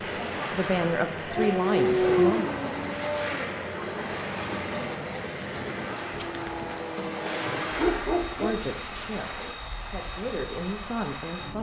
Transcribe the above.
The banner of 3 lines of marble. This gorgeous ship had glittered in the sun and sunlight.